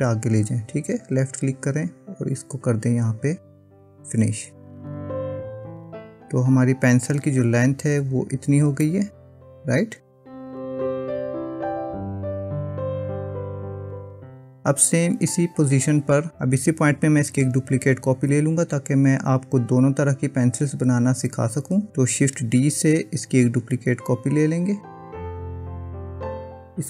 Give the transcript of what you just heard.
पे आगे ले जाएं। ठीक है, लेफ़्ट क्लिक करें और इसको कर दें यहाँ पे फिनिश। तो हमारी पेंसिल की जो लेंथ है वो इतनी हो गई है, राइट। अब सेम इसी पोजीशन पर, अब इसी पॉइंट पे मैं इसकी एक डुप्लीकेट कॉपी ले लूँगा ताकि मैं आपको दोनों तरह की पेंसिल्स बनाना सिखा सकूँ। तो शिफ्ट डी से इसकी एक डुप्लीकेट कॉपी ले लेंगे, इस